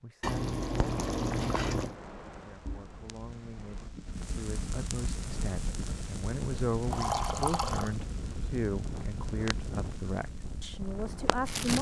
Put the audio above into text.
We stand therefore prolonging it to its utmost extent, and when it was over, we both turned to and cleared up the wreck. Was to ask